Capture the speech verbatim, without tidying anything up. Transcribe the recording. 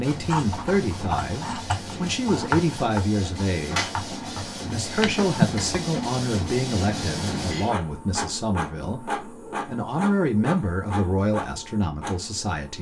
In eighteen thirty-five, when she was eighty-five years of age, Miss Herschel had the signal honor of being elected, along with Missus Somerville, an honorary member of the Royal Astronomical Society.